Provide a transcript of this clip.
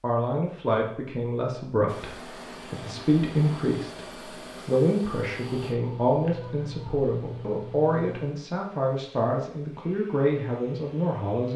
Our line of flight became less abrupt, but the speed increased. The wind pressure became almost insupportable. The aureate and sapphire stars in the clear grey heavens of Norhalla